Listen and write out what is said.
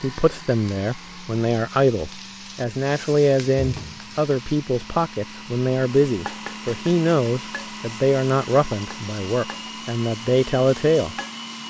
who puts them there when they are idle, as naturally as in other people's pockets when they are busy, for he knows that they are not roughened by work, and that they tell a tale.